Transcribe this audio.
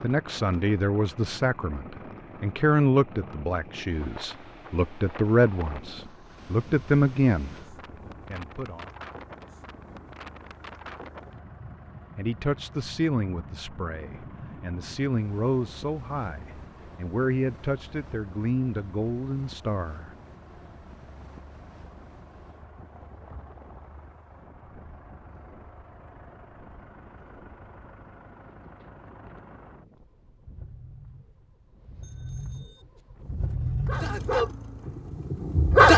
The next Sunday there was the sacrament, and Karen looked at the black shoes, looked at the red ones, looked at them again, and put on. And he touched the ceiling with the spray, and the ceiling rose so high, and where he had touched it there gleamed a golden star.